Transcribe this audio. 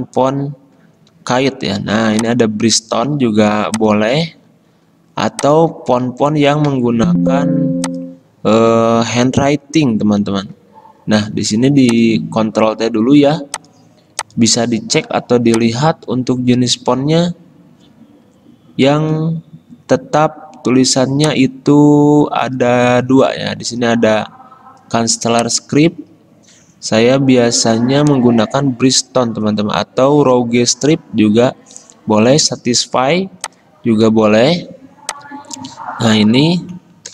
font kite ya. Nah, ini ada Bristol juga boleh, atau font-font yang menggunakan handwriting teman-teman. Nah, di sini di Ctrl T dulu ya. Bisa dicek atau dilihat untuk jenis fontnya yang tetap tulisannya itu ada 2 ya. Di sini ada Consteller Script. Saya biasanya menggunakan Bristol teman-teman, atau Rouge Strip juga boleh, Satisfy juga boleh. Nah, ini